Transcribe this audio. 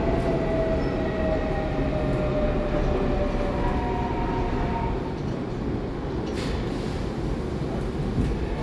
(no speech)